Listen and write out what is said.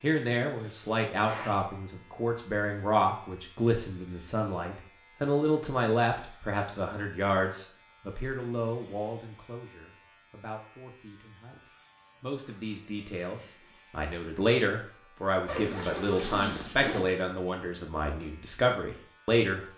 Here and there were slight outcroppings of quartz-bearing rock which glistened in the sunlight, and a little to my left, perhaps 100 yards, appeared a low, walled enclosure about 4 feet in height. Most of these details I noted later, for I was given but little time to speculate on the wonders of my new discovery. Later,